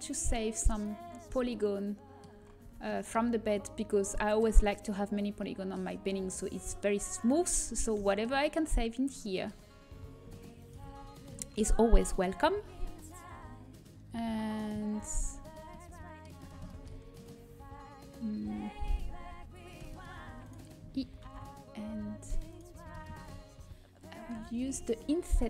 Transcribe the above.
to save some polygon from the bed, because I always like to have many polygon on my bedding, so it's very smooth. So whatever I can save in here is always welcome. And I will use the inset